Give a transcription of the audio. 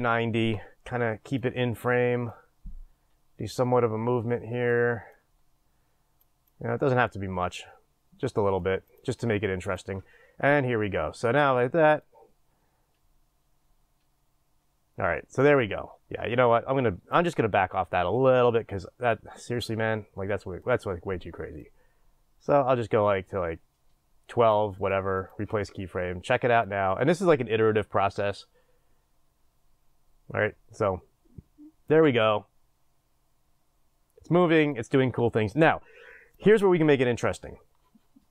90, kind of keep it in frame, do somewhat of a movement here. You know, it doesn't have to be much, just a little bit, just to make it interesting. And here we go. So now like that. All right, so there we go. Yeah, you know what? I'm just gonna back off that a little bit because that, seriously, man, like that's like way too crazy. So I'll just go like to like 12, whatever, replace keyframe, check it out now. And this is like an iterative process. All right, so there we go. It's moving, it's doing cool things. Now, here's where we can make it interesting.